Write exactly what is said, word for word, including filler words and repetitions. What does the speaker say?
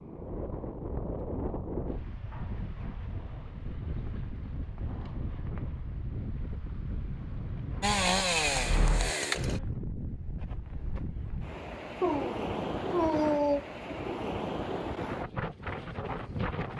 (no speech)